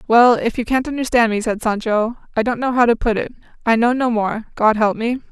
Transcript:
"Well, if you can't understand me," said Sancho, "I don't know how to put it. I know no more, God help me."